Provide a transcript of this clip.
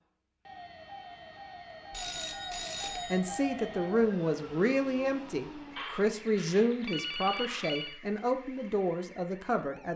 and see that the room was really empty, Chris resumed his proper shape and opened the doors of the cupboard at